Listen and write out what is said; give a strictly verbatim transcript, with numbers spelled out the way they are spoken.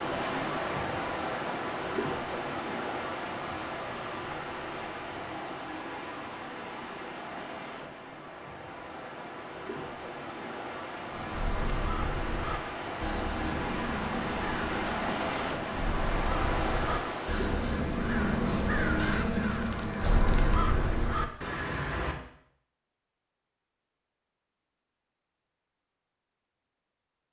(no speech)